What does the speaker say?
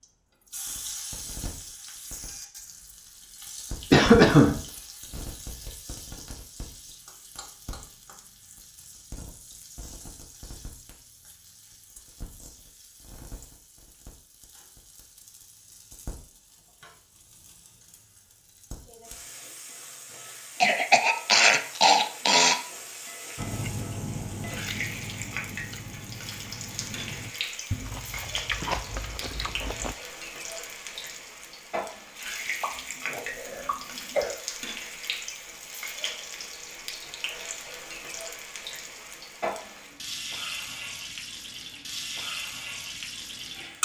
(no speech)